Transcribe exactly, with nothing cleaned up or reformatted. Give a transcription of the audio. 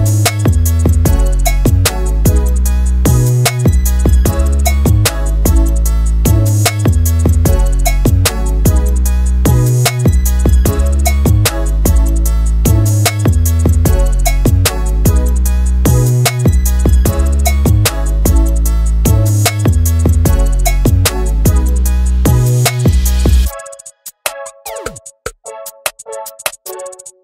(no speech)